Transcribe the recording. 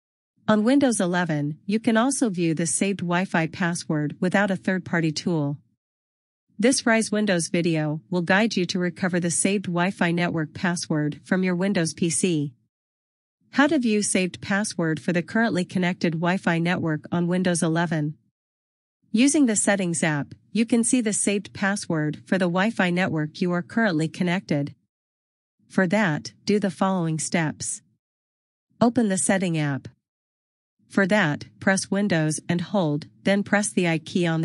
On Windows 11, you can also view the saved Wi-Fi password without a third-party tool. This Rise Windows video will guide you to recover the saved Wi-Fi network password from your Windows PC. How to view saved password for the currently connected Wi-Fi network on Windows 11. Using the Settings app, you can see the saved password for the Wi-Fi network you are currently connected. For that, do the following steps. Open the Settings app. For that, press Windows and hold, then press the I key on